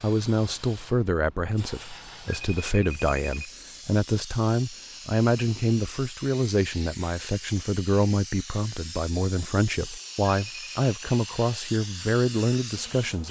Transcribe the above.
I was now still further apprehensive as to the fate of Diane, and at this time I imagine came the first realization that my affection for the girl might be prompted by more than friendship. Why, I have come across here very learned discussions